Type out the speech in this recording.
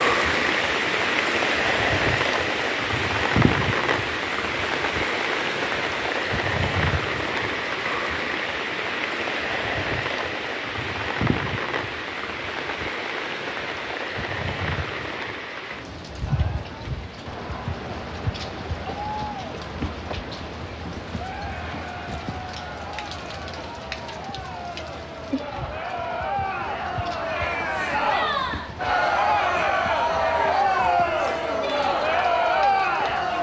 (no speech)